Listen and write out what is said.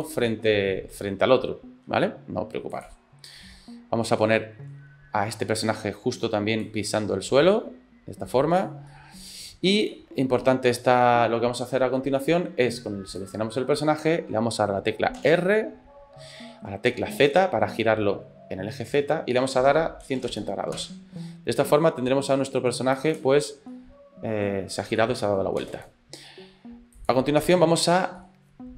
frente al otro, ¿vale? No os preocupéis. Vamos a poner a este personaje justo también pisando el suelo, de esta forma. Y importante lo que vamos a hacer a continuación es, cuando seleccionamos el personaje, le vamos a dar a la tecla R, a la tecla Z para girarlo en el eje Z y le vamos a dar a 180 grados. De esta forma tendremos a nuestro personaje, pues, se ha girado y se ha dado la vuelta. A continuación vamos a